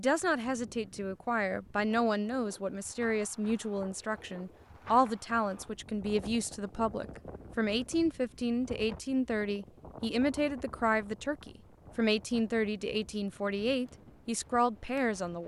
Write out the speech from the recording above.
does not hesitate to acquire, by no one knows what mysterious mutual instruction, all the talents which can be of use to the public. From 1815 to 1830, he imitated the cry of the turkey. From 1830 to 1848, he scrawled pears on the